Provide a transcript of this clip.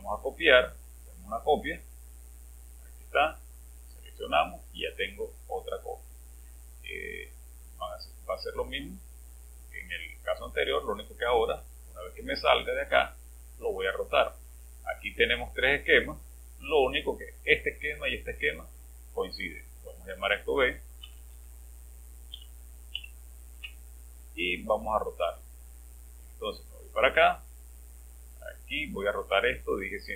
Vamos a copiar, hacemos una copia, aquí está, seleccionamos y ya tengo otra copia. Va a ser lo mismo en el caso anterior, lo único que ahora, una vez que me salga de acá, lo voy a rotar. Aquí tenemos 3 esquemas, lo único que este esquema y este esquema coinciden. Vamos a llamar a esto B y vamos a rotar. Entonces me voy para acá, aquí voy a rotar esto, dije